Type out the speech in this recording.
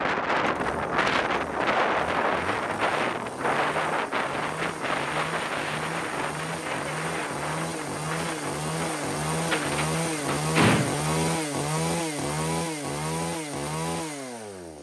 (no speech)